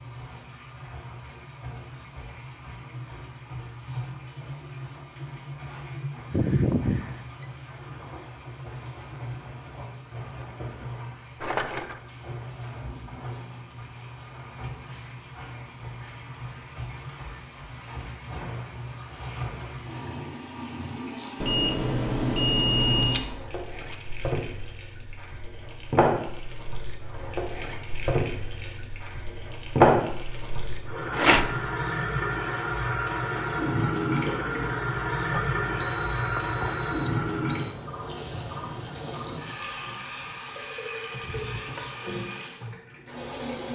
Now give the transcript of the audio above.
(no speech)